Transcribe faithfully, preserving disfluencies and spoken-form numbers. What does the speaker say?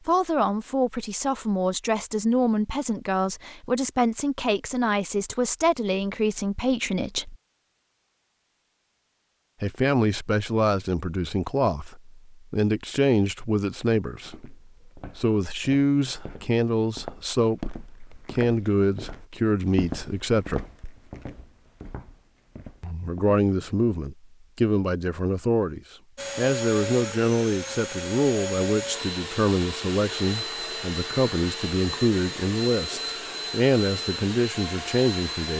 Farther on, four pretty sophomores dressed as Norman peasant girls were dispensing cakes and ices to a steadily increasing patronage. A family specialized in producing cloth and exchanged with its neighbors. So with shoes, candles, soap, canned goods, cured meats, et cetera. Regarding this movement, given by different authorities, as there was no generally accepted rule by which to determine the selection of the companies to be included in the list, and as the conditions are changing from day